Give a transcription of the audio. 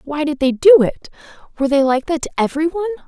Why did they do it? Were they like that to everyone?